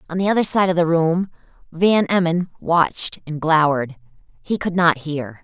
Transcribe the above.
On the other side of the room, Van Emmon watched and glowered. He could not hear.